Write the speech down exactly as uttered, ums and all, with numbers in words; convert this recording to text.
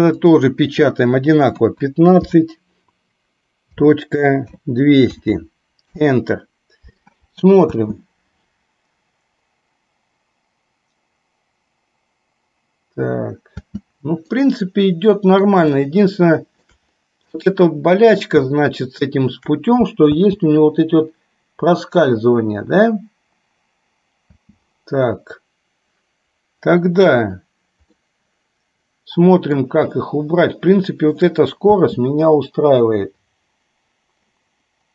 Тоже печатаем одинаково пятнадцать точка двести. Enter. Смотрим. Так. Ну, в принципе, идет нормально. Единственное, вот эта вот болячка, значит, с этим с путем, что есть у него вот эти вот проскальзывания, да? Так. Тогда смотрим, как их убрать. В принципе, вот эта скорость меня устраивает.